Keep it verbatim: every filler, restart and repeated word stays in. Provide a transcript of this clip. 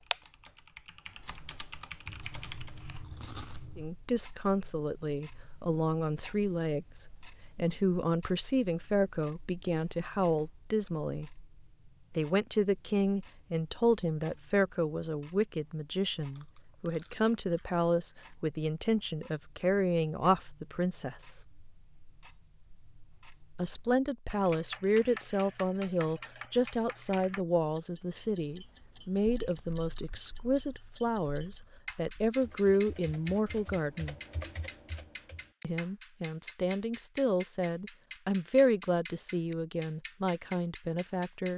Disconsolately along on three legs, and who, on perceiving Ferko, began to howl dismally. They went to the king and told him that Ferko was a wicked magician, who had come to the palace with the intention of carrying off the princess. A splendid palace reared itself on the hill just outside the walls of the city, made of the most exquisite flowers that ever grew in mortal garden. Him, and standing still, said, "I'm very glad to see you again, my kind benefactor."